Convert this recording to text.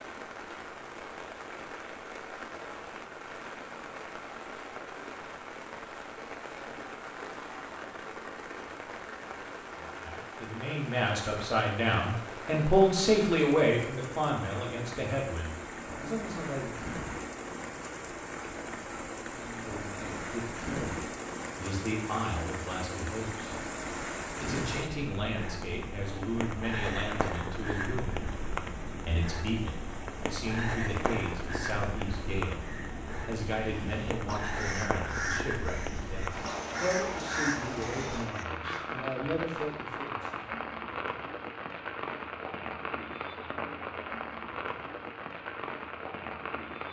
The main mast upside down and pulled safely away from the Clonmel against a headwind. It's almost like is the Isle of Lassie Hopes. Its enchanting landscape has lured many a landsman to allure it, and its beacon, seen through the haze of a southeast gale, has guided many a watchful mariner shipwrecked in desert. Well, I went to Sydney with open eyes, and I've never felt before.